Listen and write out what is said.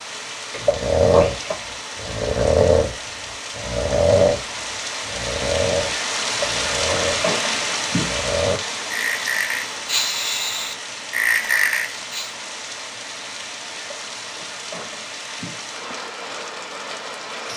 (no speech)